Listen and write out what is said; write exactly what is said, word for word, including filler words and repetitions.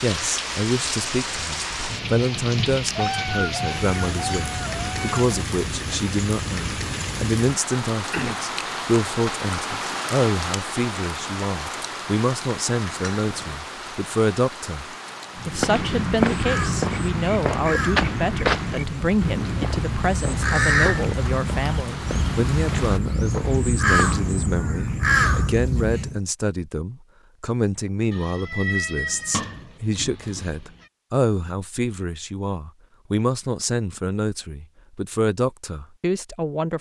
Yes, I wish to speak to her. Valentine durst not oppose her grandmother's wish, the cause of which she did not know, and an instant afterwards, Villefort entered. Oh, how feverish you are! We must not send for a notary, but for a doctor. If such had been the case, we know our duty better than to bring him into the presence of a noble of your family. When he had run over all these names in his memory, again read and studied them, commenting meanwhile upon his lists, he shook his head. Oh, how feverish you are! We must not send for a notary, but for a doctor. Produced a wonderful